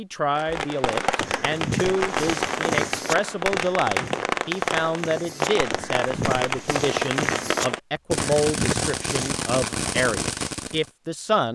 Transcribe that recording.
He tried the ellipse, and to his inexpressible delight, he found that it did satisfy the condition of equable description of area. If the sun